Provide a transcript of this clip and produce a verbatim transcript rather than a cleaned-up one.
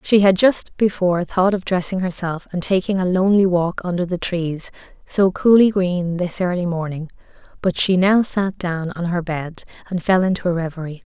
She had just before thought of dressing herself and taking a lonely walk under the trees, so coolly green this early morning, but she now sat down on her bed and fell into a reverie.